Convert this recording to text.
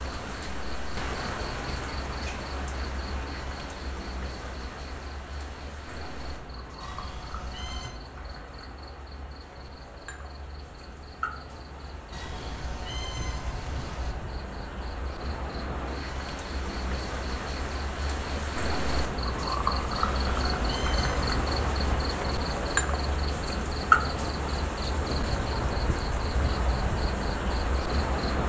(no speech)